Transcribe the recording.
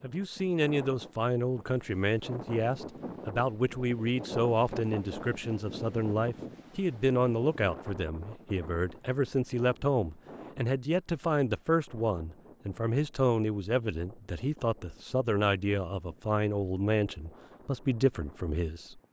"Have you seen any of those fine old country mansions," he asked, "about which we read so often in descriptions of Southern life?" He had been on the lookout for them, he averred, ever since he left home, and had yet to find the first one, and from his tone it was evident that he thought the Southern idea of a fine old mansion must be different from his.